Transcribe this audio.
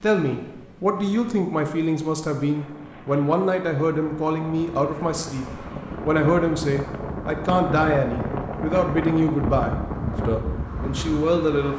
Tell me, what do you think my feelings must have been when one night I heard him calling me out of my sleep, when I heard him say, "I can't die, Annie, without bidding you goodbye," after when she wailed a little